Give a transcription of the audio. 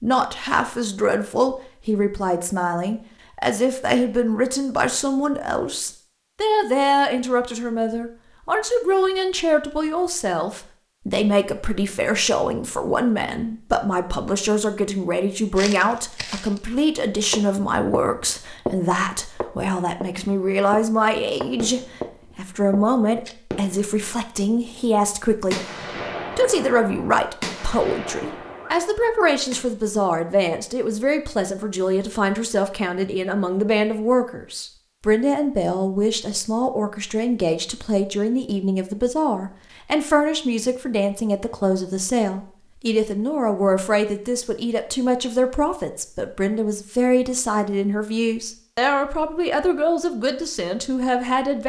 "Not half as dreadful," he replied, smiling, "as if they had been written by someone else." There, interrupted her mother. "Aren't you growing uncharitable yourself? They make a pretty fair showing for one man, but my publishers are getting ready to bring out a complete edition of my works, and that makes me realize my age." After a moment, as if reflecting, he asked quickly, "Does either of you write poetry?" As the preparations for the bazaar advanced, it was very pleasant for Julia to find herself counted in among the band of workers. Brenda and Belle wished a small orchestra engaged to play during the evening of the bazaar, and furnish music for dancing at the close of the sale. Edith and Nora were afraid that this would eat up too much of their profits, but Brenda was very decided in her views. "There are probably other girls of good descent who have had advantage